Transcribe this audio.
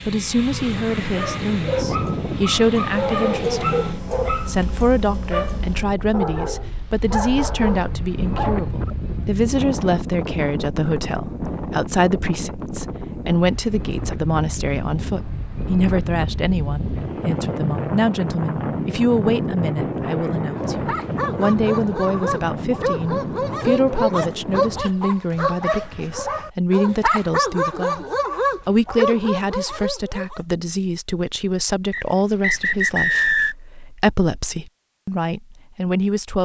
But as soon as he heard of his illness, he showed an active interest in me, sent for a doctor, and tried remedies, but the disease turned out to be incurable. The visitors left their carriage at the hotel, outside the precincts, and went to the gates of the monastery on foot. "He never thrashed anyone," answered the monk. "Now, gentlemen, if you will wait a minute, I will announce you." One day when the boy was about 15, Fyodor Pavlovitch noticed him lingering by the bookcase and reading the titles through the glass. A week later he had his first attack of the disease to which he was subject all the rest of his life, epilepsy. Right, and when he was 12